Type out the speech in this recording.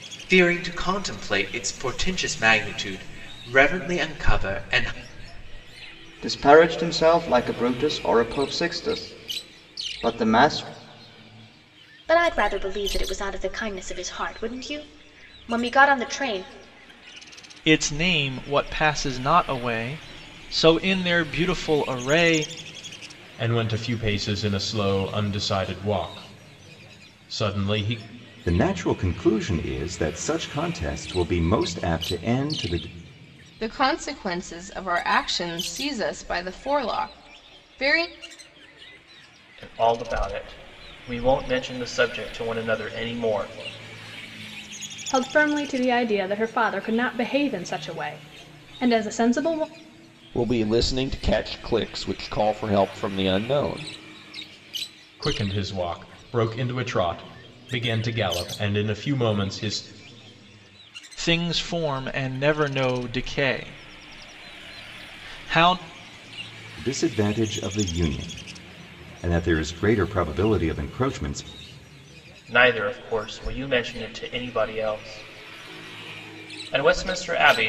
fearing to contemplate its portentous magnitude, reverently uncover and disparaged himself like a Brutus or a Pope Sixtus. But the master... But I'd rather believe that it was out of the kindness of his heart, wouldn't you? When we got on the train... Its name what passes not away, so in their beautiful array... And went a few paces in a slow, undecided walk. Suddenly he... The natural conclusion is that such contests will be most apt to end to the consequences of our actions seize us by the forelock. And all about it. We won't mention the subject to one another any more. Held firmly to the idea that her father could not behave in such a way, and as a sensible woman will be listening to catch clicks which call for help from the unknown. Quickened his walk, broke into a trot, began to gallop, and in a few moments his things form and never know decay. How disadvantage of the Union, and that there is greater probability of encroachments. Neither, of course, will you mention it to anybody else. At Westminster Abbey,